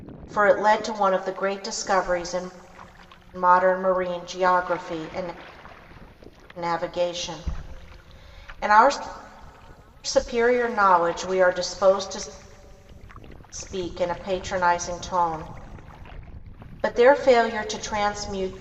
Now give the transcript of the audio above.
for it led to one of the great discoveries in modern marine geography and navigation. In our superior knowledge, we are disposed to speak in a patronizing tone, but their failure to transmute